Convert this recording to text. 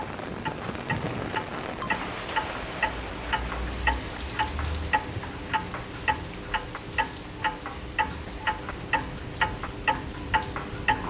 (no speech)